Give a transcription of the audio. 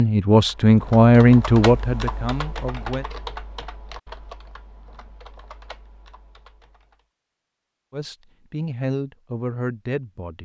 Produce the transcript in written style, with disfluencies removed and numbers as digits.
It was to inquire into what had become of West being held over her dead body.